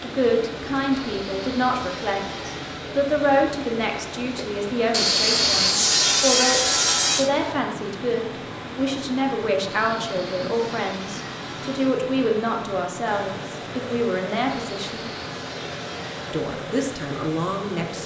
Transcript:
Good, kind people did not reflect that the road to the next duty is the only straight one, or that, for their fancied good, we should never wish our children or friends to do what we would not do ourselves if we were in their position. Door, this time a long-necked